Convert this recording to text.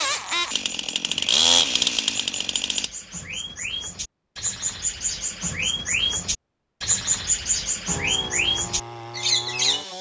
(no speech)